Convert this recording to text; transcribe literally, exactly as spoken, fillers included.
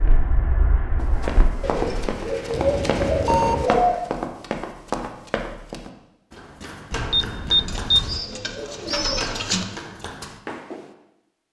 (no speech)